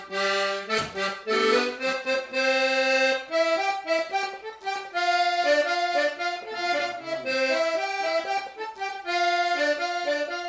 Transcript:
(no speech)